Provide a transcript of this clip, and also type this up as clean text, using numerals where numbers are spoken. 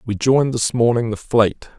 We joined this morning the fleet.